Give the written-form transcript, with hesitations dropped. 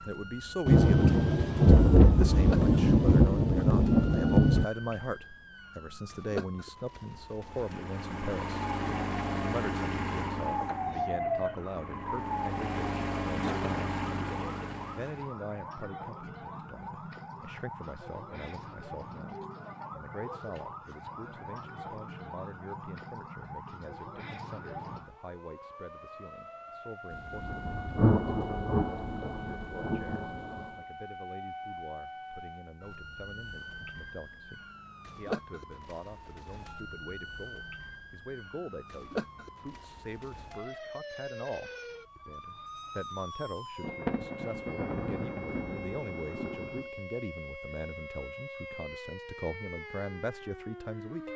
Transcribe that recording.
It would be so easy of a thing for me to do this name much, whether knowingly or not, but I have always had in my heart, ever since the day when you snubbed me so horribly once in Paris." He muttered something to himself, and began to talk aloud in perfect aggregation of notes of rhyme. Vanity and I have parted company in this dark. I shrink from myself when I look at myself now. In the great sala, with its groups of ancient Scotch and modern European furniture making as their different centres of the high white spread of the ceiling, silver and porcelain tapestries and rows of clear floored chairs, like a bit of a lady's boudoir, putting in a note of femininity and of delicacy. He ought to have been bought off with his own stupid weight of gold. His weight of gold, I tell you. Boots, sabre, spurs, cocked hat and all. Banter. That Montero should be successful and get even with me in the only way such a brute can get even with a man of intelligence who condescends to call him a grand bestia 3 times a week.